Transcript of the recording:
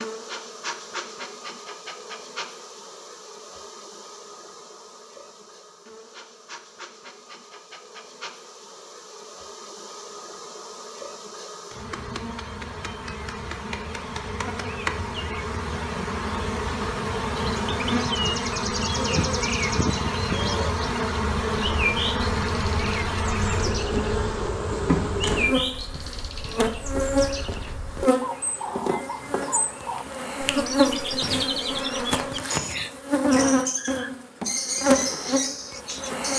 (no speech)